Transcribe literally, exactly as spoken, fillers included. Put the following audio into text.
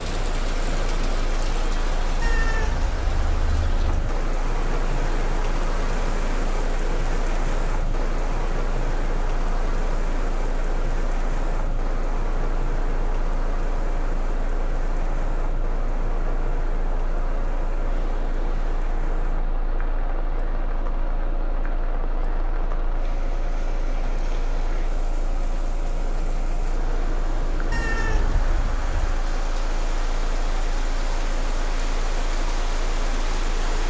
(no speech)